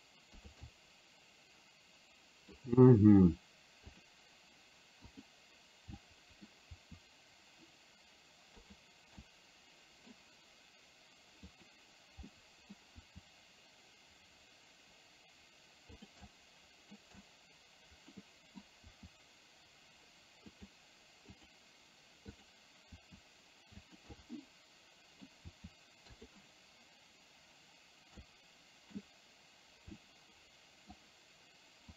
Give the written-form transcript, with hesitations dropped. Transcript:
Uhum.